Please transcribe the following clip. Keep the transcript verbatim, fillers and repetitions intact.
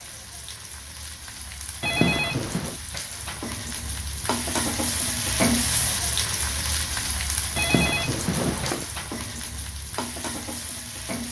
(no speech)